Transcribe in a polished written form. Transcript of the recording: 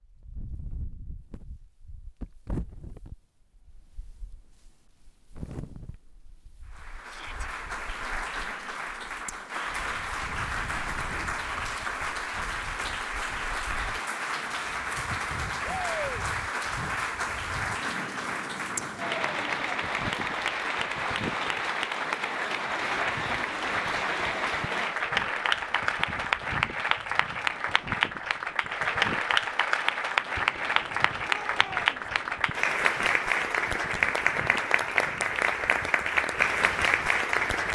(no speech)